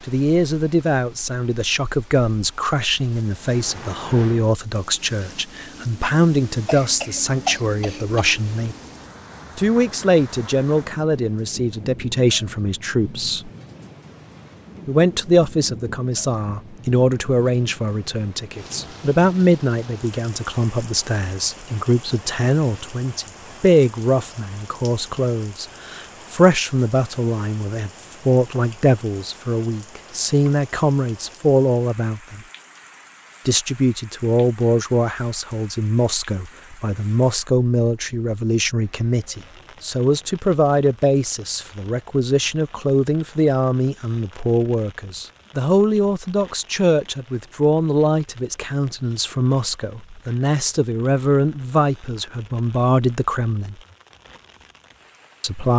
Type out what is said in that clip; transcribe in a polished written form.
To the ears of the devout sounded the shock of guns crashing in the face of the Holy Orthodox Church and pounding to dust the sanctuary of the Russian Navy. 2 weeks later, General Kaledin received a deputation from his troops. We went to the office of the Commissar in order to arrange for our return tickets. At about midnight they began to clump up the stairs in groups of 10 or 20. Big, rough men in coarse clothes, fresh from the battle line where they had fought like devils for a week, seeing their comrades fall all about them. Distributed to all bourgeois households in Moscow by the Moscow Military Revolutionary Committee, so as to provide a basis for the requisition of clothing for the army and the poor workers. The Holy Orthodox Church had withdrawn the light of its countenance from Moscow, the nest of irreverent vipers who had bombarded the Kremlin. Supply